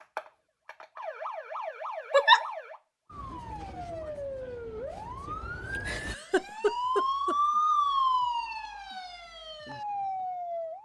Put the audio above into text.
(no speech)